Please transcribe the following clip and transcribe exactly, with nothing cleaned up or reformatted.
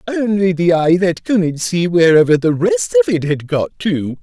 Only the eye that couldn't see wherever the rest of it had got to.